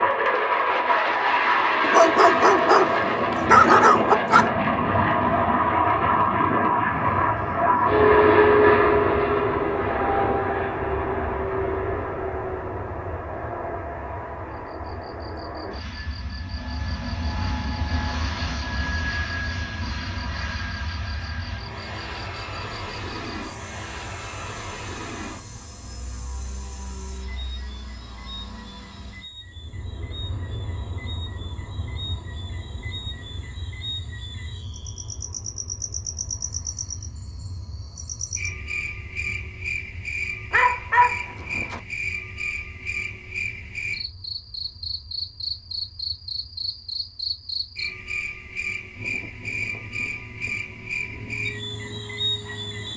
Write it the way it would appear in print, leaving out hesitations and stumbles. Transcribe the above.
(no speech)